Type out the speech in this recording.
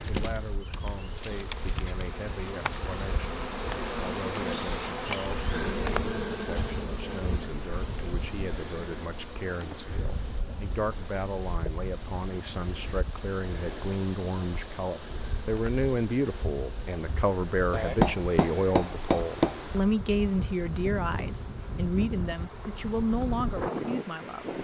The latter with calm face began a heavy explanation. Although he had been compelled to leave the protection of stones and dirt, to which he had devoted much care and skill, a dark battle line lay upon a sun-struck clearing that gleamed orange color. They were new and beautiful, and the cover-bearer habitually oiled the pole. Let me gaze into your dear eyes, and read in them that you will no longer refuse my love.